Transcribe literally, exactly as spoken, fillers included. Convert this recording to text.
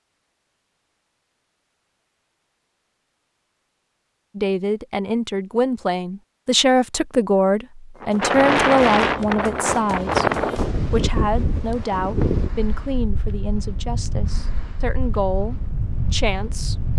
David and entered Gwynplaine. The sheriff took the gourd and turned to the light one of its sides, which had, no doubt, been cleaned for the ends of justice. Certain goal, chance,